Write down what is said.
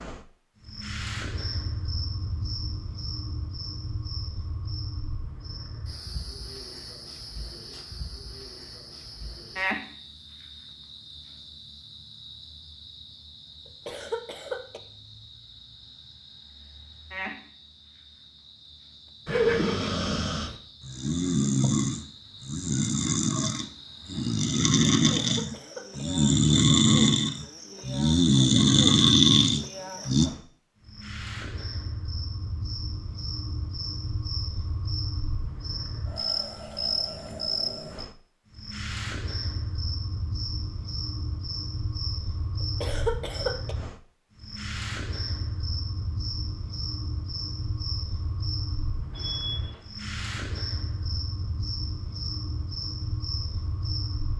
(no speech)